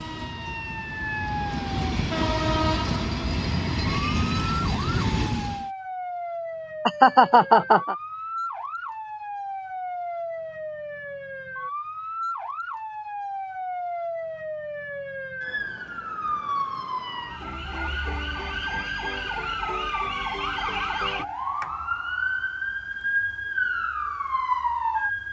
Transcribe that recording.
(no speech)